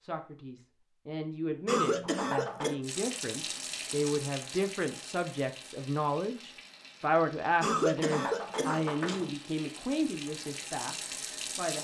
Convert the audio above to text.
Socrates. And you admitted that being different, they would have different subjects of knowledge. If I were to ask whether I and you became acquainted with this fact by the